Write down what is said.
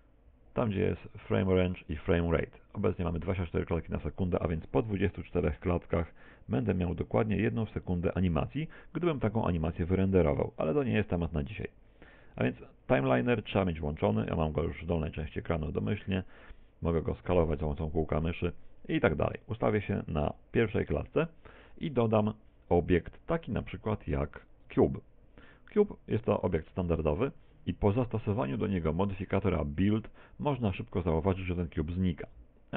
tam gdzie jest frame range i frame rate. Obecnie mamy 24 klatki na sekundę, a więc po 24 klatkach będę miał dokładnie 1 sekundę animacji, gdybym taką animację wyrenderował, ale to nie jest temat na dzisiaj. A więc timeliner trzeba mieć włączony, ja mam go już w dolnej części ekranu domyślnie, mogę go skalować za pomocą kółka myszy i tak dalej. Ustawię się na pierwszej klatce i dodam obiekt taki na przykład jak cube. Cube jest to obiekt standardowy i po zastosowaniu do niego modyfikatora build można szybko zauważyć, że ten cube znika.